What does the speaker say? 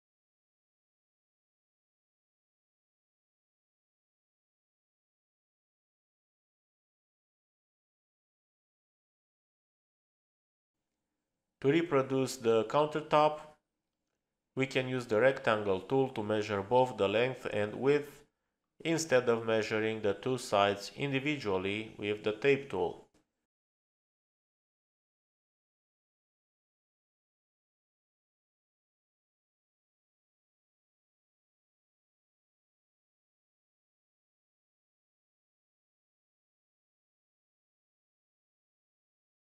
To reproduce the countertop, we can use the rectangle tool to measure both the length and width instead of measuring the two sides individually with the tape tool.